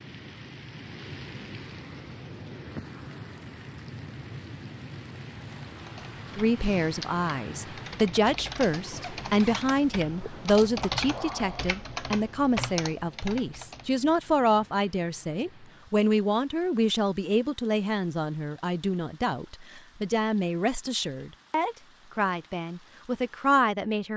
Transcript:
Three pairs of eyes, the judge first, and behind him those of the chief detective and the commissary of police. "She is not far off, I dare say. When we want her, we shall be able to lay hands on her, I do not doubt. Madame may rest assured." "Dead?" cried Ben, with a cry that made her